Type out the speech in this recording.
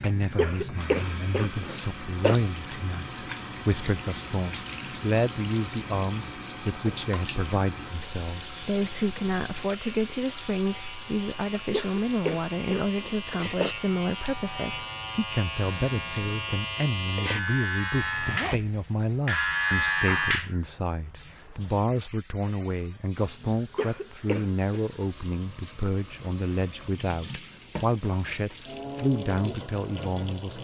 I never miss my aim and lead them so royally tonight, whispered Gaston, glad to use the arms with which they had provided themselves. Those who cannot afford to go to the springs use artificial mineral water in order to accomplish similar purposes. He can tell better tales than any in his weary book, The Bane of My Life. And stayed inside. The bars were torn away, and Gaston crept through a narrow opening to perch on the ledge without, while Blanchette flew down to tell Yvonne he was